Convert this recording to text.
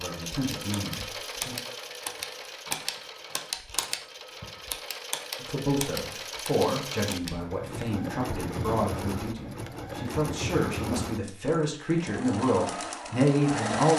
Toboso. 4. Judging by what fame trumpeted abroad through duty, she felt sure she must be the fairest creature in the world, nay, in all